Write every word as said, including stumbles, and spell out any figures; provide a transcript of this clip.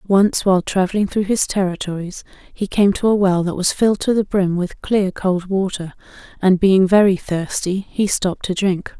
Once, while travelling through his territories, he came to a well that was filled to the brim with clear cold water, and being very thirsty, he stopped to drink.